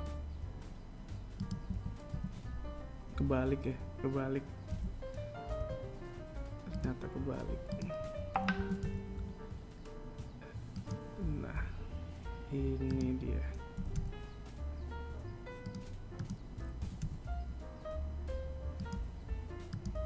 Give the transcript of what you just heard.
Kebalik. Ternyata kebalik. Nah, ini dia.